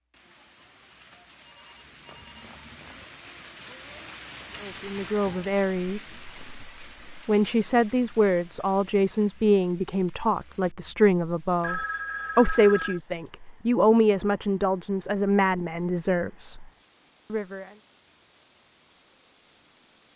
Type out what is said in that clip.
In the Grove of Ares. When she said these words all Jason's being became taut like the string of a bow. "Oh, say what you think. You owe me as much indulgence as a madman deserves." River.